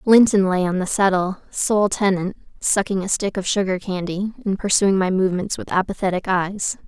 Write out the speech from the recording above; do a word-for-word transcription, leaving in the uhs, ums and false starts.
Linton lay on the settle, sole tenant, sucking a stick of sugar candy and pursuing my movements with apathetic eyes.